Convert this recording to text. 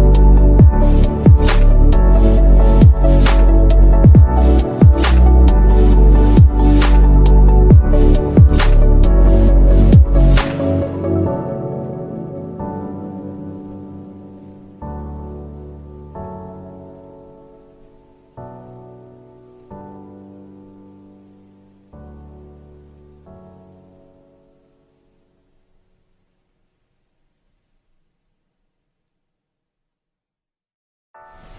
(no speech)